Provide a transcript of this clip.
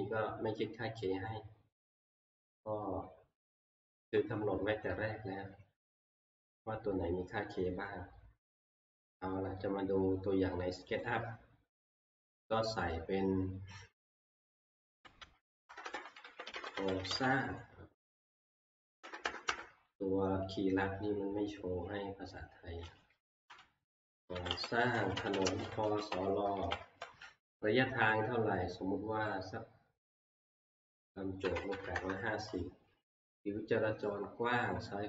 ก็ไม่คิดค่าเคให้ก็คือคำนวณไว้แต่แรกแล้วว่าตัวไหนมีค่าเคบ้างเอาละจะมาดูตัวอย่างใน SketchUp ก็ใส่เป็นโครงสร้างตัวคีย์ลัดนี่มันไม่โชว์ให้ภาษาไทยโครงสร้างถนนคสลระยะทางเท่าไหร่สมมุติว่าสักตามโจทย์850ผิวจราจรกว้างซ้าย